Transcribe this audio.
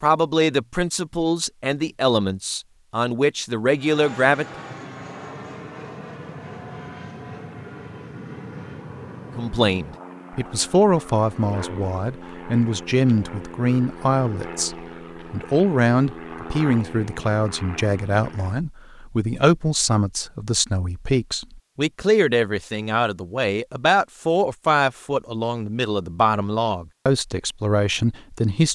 probably the principles and the elements on which the regular complained. It was 4 or 5 miles wide and was gemmed with green islets, and all round, appearing through the clouds in jagged outline, were the opal summits of the snowy peaks. We cleared everything out of the way, about 4 or 5 foot along the middle of the bottom log. Post-exploration, then history